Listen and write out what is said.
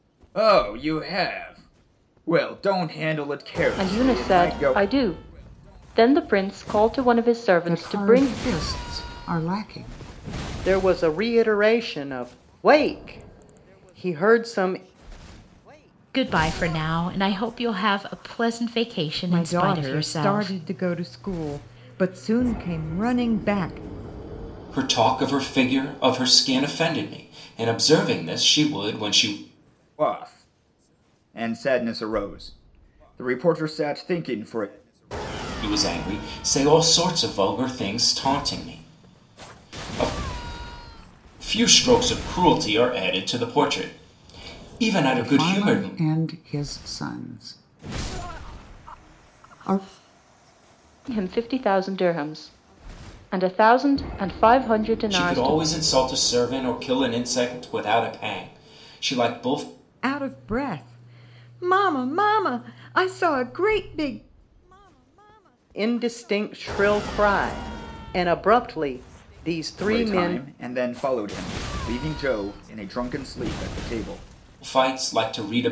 Oh, you have? Well, don't handle it carelessly. And Yuna said, I do. Then the prince called to one of his servants to bring... The fists are lacking. There was a reiteration of, wake! He heard some... Goodbye for now, and I hope you'll have a pleasant vacation in spite of yourself. My daughter started to go to school, but soon came running back. Her talk of her figure, of her skin, offended me, and observing this, she would, when she... off. And sadness arose. The reporter sat thinking for it. He was angry, say all sorts of vulgar things, taunting me. A few strokes of cruelty are added to the portrait. Even at a good-humored... and his sons. Him 50,000 dirhams, and 1,500 dinars. She could always insult a servant or kill an insect without a pang. She liked both... Out of breath. Mama, Mama, I saw a great big... Indistinct shrill cry, and abruptly, these three men... and then followed him, leaving Joe in a drunken sleep at the table. Fights like to read